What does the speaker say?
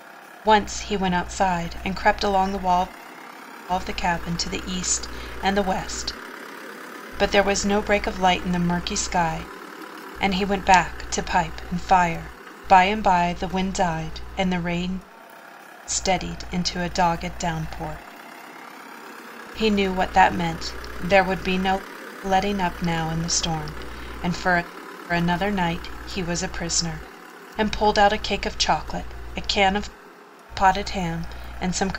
Once he went outside and crept along the wall of the cabin to the east and the west, but there was no break of light in the murky sky, and he went back to pipe and fire. By and by the wind died and the rain steadied into a dogged downpour. He knew what that meant. There would be no letting up now in the storm, and for another night he was a prisoner, and pulled out a cake of chocolate, a can of potted ham, and some